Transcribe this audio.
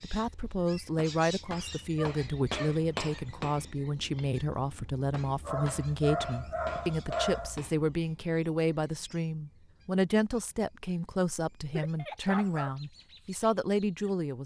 The path proposed lay right across the field into which Lily had taken Crosby when she made her offer to let him off from his engagement, looking at the chips as they were being carried away by the stream. When a gentle step came close up to him and, turning round, he saw that Lady Julia was